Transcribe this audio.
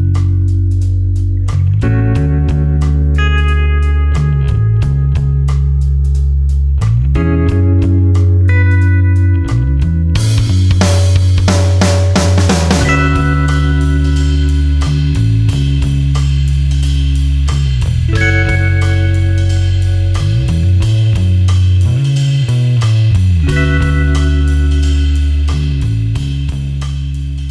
(no speech)